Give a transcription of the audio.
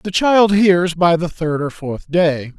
The child hears by the 3rd or 4th day.